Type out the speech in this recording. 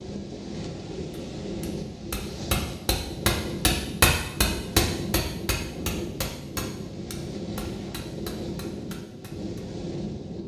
(no speech)